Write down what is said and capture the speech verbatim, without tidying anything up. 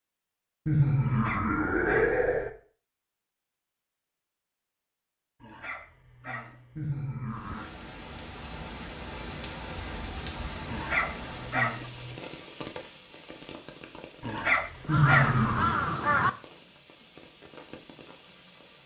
(no speech)